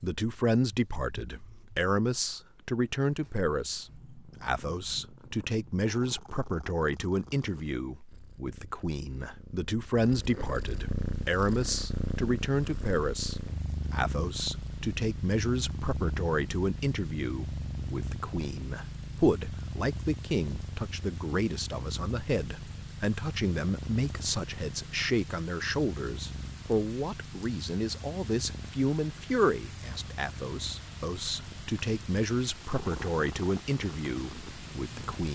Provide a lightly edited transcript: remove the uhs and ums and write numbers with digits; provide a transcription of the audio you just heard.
The two friends departed, Aramis to return to Paris, Athos to take measures preparatory to an interview with the Queen. The two friends departed, Aramis to return to Paris, Athos to take measures preparatory to an interview with the Queen. Would, like the king, touch the greatest of us on the head, and touching them make such heads shake on their shoulders. For what reason is all this fume and fury? Asked Athos. To take measures preparatory to an interview with the Queen.